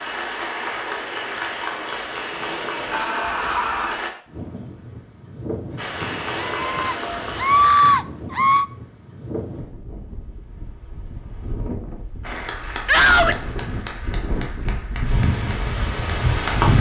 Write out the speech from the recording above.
(no speech)